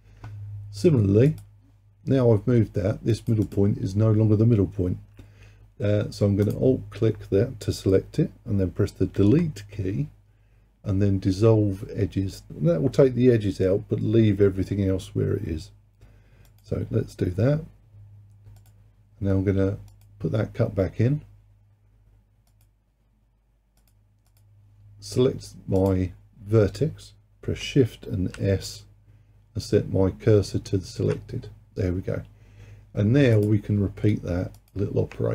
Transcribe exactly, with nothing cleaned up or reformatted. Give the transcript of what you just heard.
Similarly, now I've moved that, this middle point is no longer the middle point. Uh, so I'm going to alt click that to select it and then press the delete key and then dissolve edges. And that will take the edges out but leave everything else where it is. So let's do that. Now I'm going to put that cut back in. Select my vertex, press Shift and S and set my cursor to the selected. There we go. And now we can repeat that little operation.